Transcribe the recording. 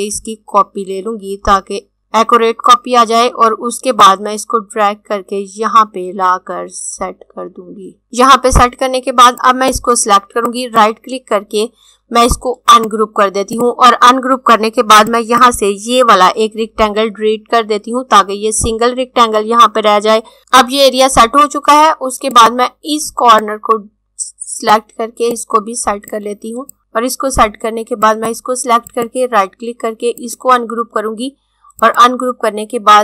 इसकी कॉपी ले लूंगी ताकि एक्यूरेट कॉपी आ जाए और उसके बाद मैं इसको ड्रैग करके यहाँ पे लाकर सेट कर दूंगी। यहाँ पे सेट करने के बाद अब मैं इसको सिलेक्ट करूंगी, राइट क्लिक करके मैं इसको अनग्रुप कर देती हूँ और अनग्रुप करने के बाद मैं यहाँ से ये वाला एक रेक्टेंगल डिलीट कर देती हूँ ताकि ये सिंगल रेक्टेंगल यहाँ पे रह जाए। अब ये एरिया सेट हो चुका है। उसके बाद मैं इस कॉर्नर को सिलेक्ट करके इसको भी सेट कर लेती हूँ और इसको सेट करने के बाद मैं इसको सिलेक्ट करके राइट क्लिक करके इसको अनग्रुप करूंगी और अनग्रुप करने के बाद